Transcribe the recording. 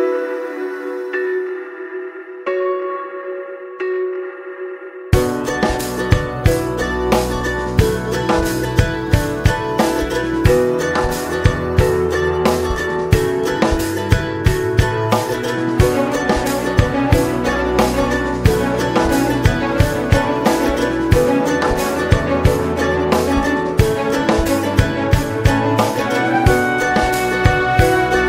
(no speech)